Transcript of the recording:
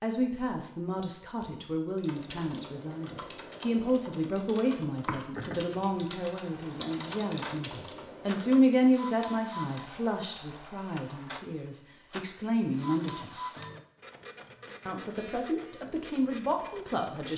As we passed the modest cottage where William's parents resided, he impulsively broke away from my presence to bid a long farewell to his angelic mother, and soon again he was at my side, flushed with pride and tears, exclaiming in undertone, "Announce that the president of the Cambridge Boxing Club had just